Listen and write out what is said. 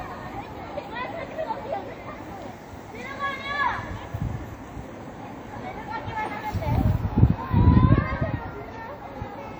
(no speech)